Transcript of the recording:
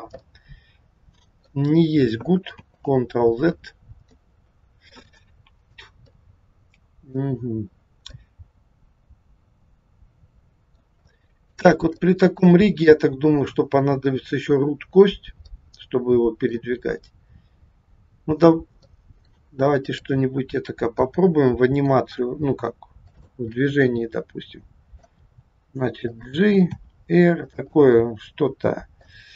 Не есть good. Ctrl-Z. Так, вот при таком риге, я так думаю, что понадобится еще root кость, чтобы его передвигать. Ну, давайте что-нибудь попробуем в анимацию, ну как, в движении, допустим. Значит, G, R, такое что-то.